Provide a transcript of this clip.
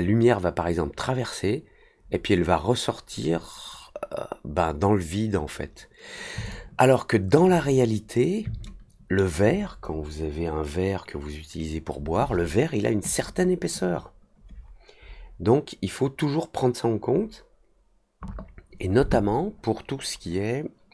La lumière va par exemple traverser, et puis elle va ressortir dans le vide en fait. Alors que dans la réalité, le verre, quand vous avez un verre que vous utilisez pour boire, le verre il a une certaine épaisseur. Donc il faut toujours prendre ça en compte, et notamment pour tout ce qui est